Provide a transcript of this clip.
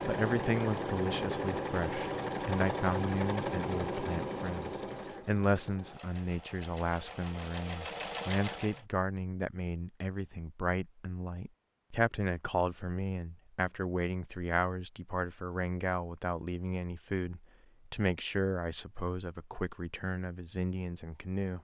but everything was deliciously fresh, and I found new and old plant friends, and lessons on nature's Alaskan moraine, landscape gardening that made everything bright and light. The captain had called for me, and after waiting 3 hours, departed for Wrangell without leaving any food, to make sure, I suppose, of a quick return of his Indians and canoe.